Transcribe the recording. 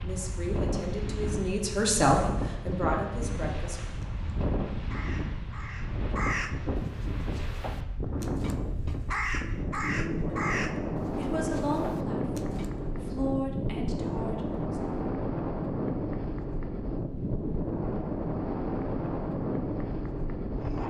Miss Reed attended to his needs herself and brought up his breakfast. It was a long platform, floored and tarred.